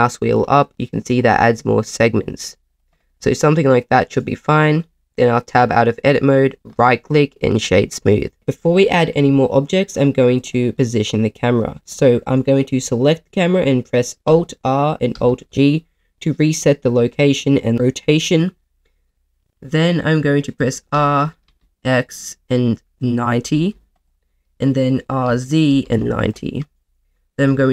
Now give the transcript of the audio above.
mouse wheel up, you can see that adds more segments. So something like that should be fine. Then I'll tab out of edit mode, right click and shade smooth. Before we add any more objects, I'm going to position the camera. So I'm going to select the camera and press Alt R and Alt G to reset the location and rotation. Then I'm going to press R, X and 90, and then RZ and 90. Then I'm going